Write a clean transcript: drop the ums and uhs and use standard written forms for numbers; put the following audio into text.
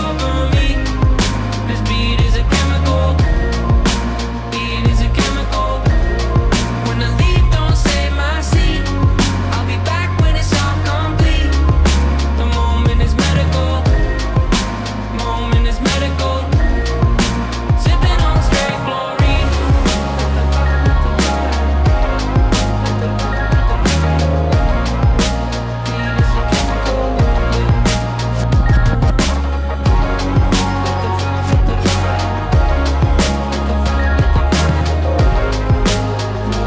(no speech)